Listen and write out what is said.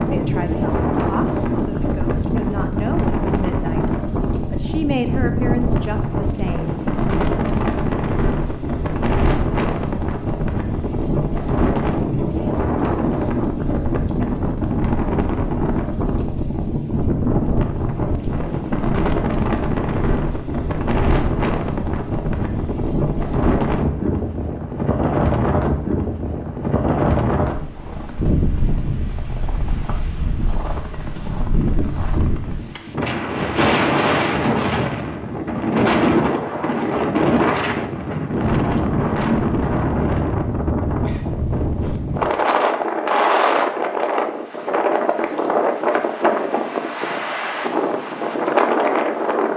They had tried telling the clock that the ghost could not know when it was midnight, but she made her appearance just the same.